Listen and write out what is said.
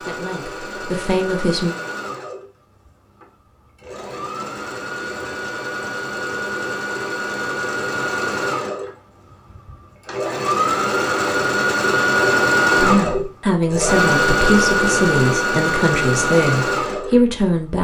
At length, the fame of his having settled the peace of the cities and the countries there, he returned back